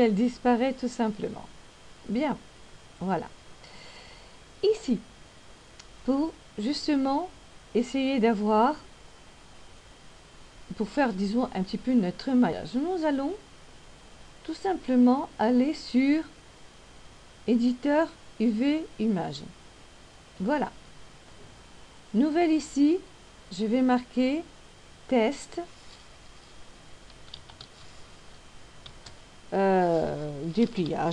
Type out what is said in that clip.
Elle disparaît tout simplement. Bien, voilà. Ici, pour justement essayer d'avoir, pour faire, disons, un petit peu notre maillage, nous allons tout simplement aller sur éditeur UV image. Voilà. Nouvelle ici, je vais marquer test. Dépliage.